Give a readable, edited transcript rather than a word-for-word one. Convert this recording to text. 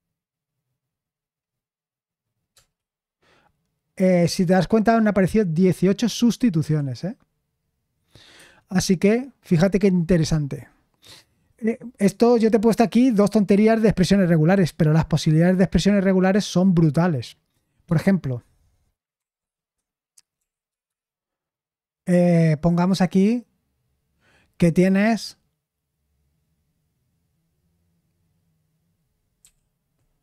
Si te das cuenta, han aparecido 18 sustituciones, ¿eh? Así que, fíjate qué interesante. Esto yo te he puesto aquí 2 tonterías de expresiones regulares, pero las posibilidades de expresiones regulares son brutales. Por ejemplo, pongamos aquí que tienes